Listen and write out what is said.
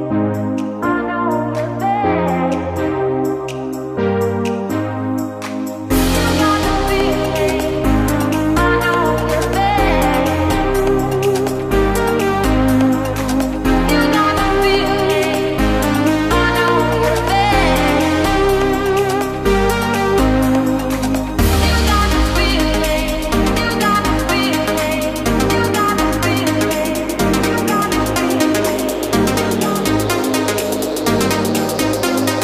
(no speech)